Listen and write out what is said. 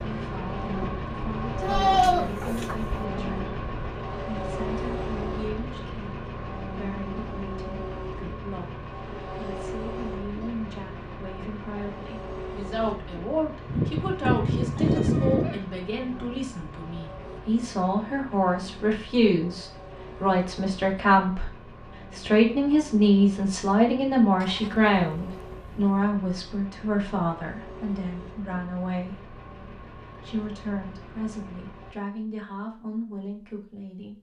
Without a word, he put out his stethoscope and began to listen to me. He saw her horse refuse, writes Mr. Camp, straightening his knees and sliding in the marshy ground. Nora whispered to her father and then ran away. She returned presently, dragging the half-unwilling cook lady.